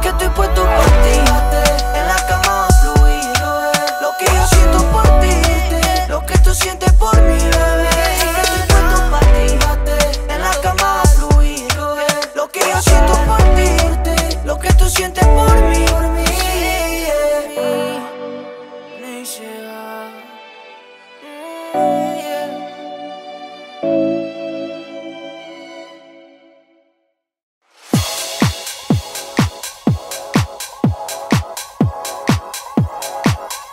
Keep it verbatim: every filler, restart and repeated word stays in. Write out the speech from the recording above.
que estoy puesto por ti. En la cama fluir, lo que yo siento por ti, lo que tú sientes por mí, bebé. Que estoy puesto para ti. En la cama fluir, lo que yo siento por ti, lo que tú sientes por mí, por mí.